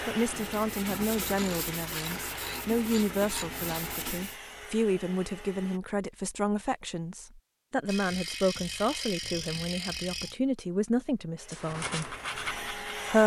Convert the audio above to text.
But Mr. Thornton had no general benevolence, no universal philanthropy. Few even would have given him credit for strong affections. That the man had spoken saucily to him when he had the opportunity was nothing to Mr. Thornton.